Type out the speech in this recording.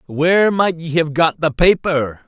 Where might ye have got the paper?